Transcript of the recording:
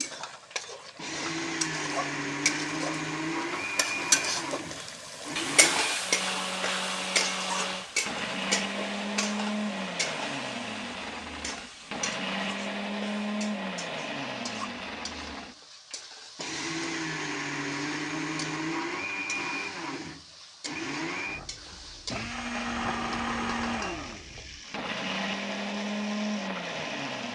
(no speech)